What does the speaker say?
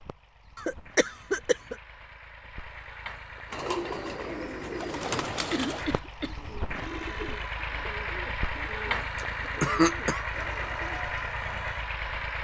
(no speech)